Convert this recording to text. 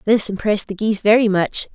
This impressed the geese very much,